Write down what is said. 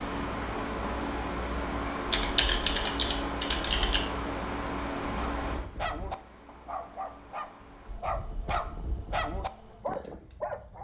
(no speech)